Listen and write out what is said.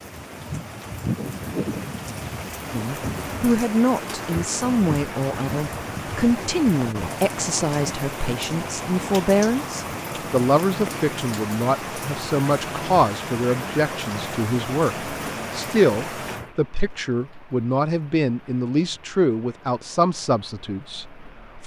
who had not, in some way or other, continually exercised her patience and forbearance? The lovers of fiction would not have so much cause for their objections to his work. Still, the picture would not have been in the least true without some substitutes,